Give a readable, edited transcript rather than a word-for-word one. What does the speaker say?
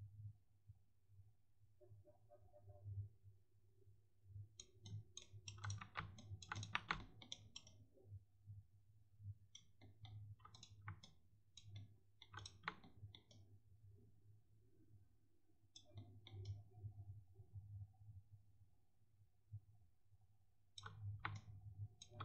(no speech)